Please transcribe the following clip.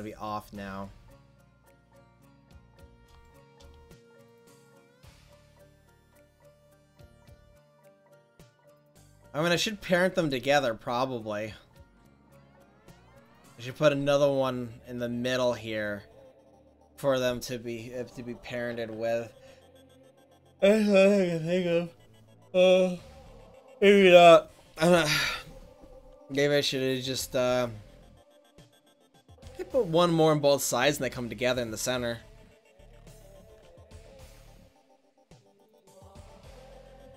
be off now. I mean, I should parent them together, probably. I should put another one in the middle here for them to be parented with. That's what I can think of. Maybe not. Maybe I should have just put one more on both sides and they come together in the center.